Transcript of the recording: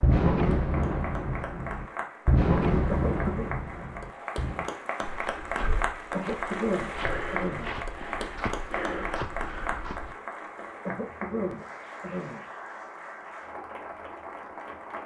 (no speech)